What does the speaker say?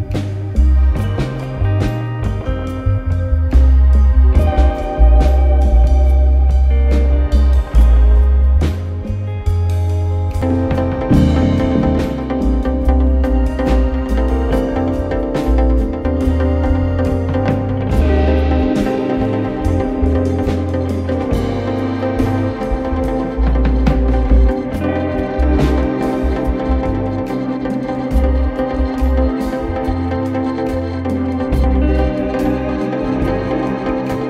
(no speech)